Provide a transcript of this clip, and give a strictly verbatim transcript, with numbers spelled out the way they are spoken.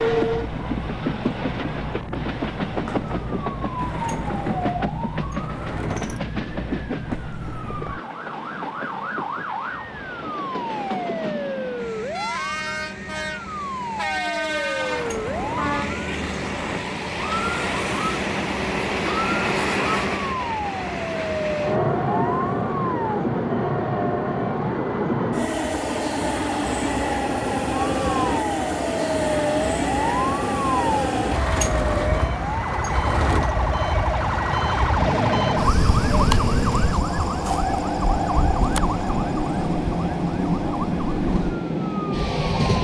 (no speech)